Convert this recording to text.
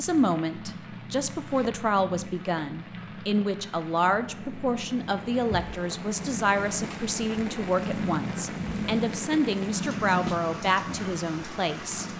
A moment just before the trial was begun in which a large proportion of the electors was desirous of proceeding to work at once and of sending Mr. Browborough back to his own place.